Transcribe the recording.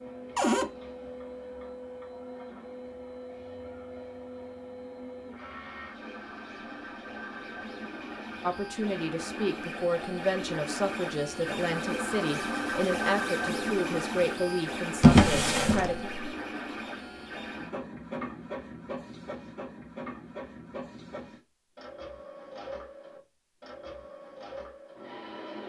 Opportunity to speak before a convention of suffragists at Atlantic City in an effort to prove his great belief in suffrage.